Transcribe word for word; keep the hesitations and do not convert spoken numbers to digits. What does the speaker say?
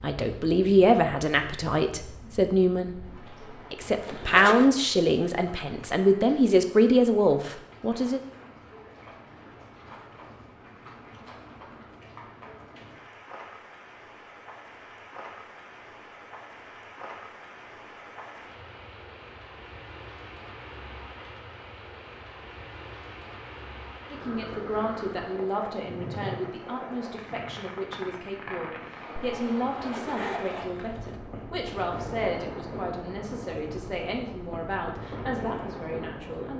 "I don't believe he ever had an appetite," said Newman. "Except for pounds, shillings, and pence, and with them he's as greedy as a wolf. What is it?" Taking it for granted that he loved her in return with the utmost affection of which he was capable, yet he loved himself a great deal better, which Ralph said it was quite unnecessary to say anything more about, as that was very natural and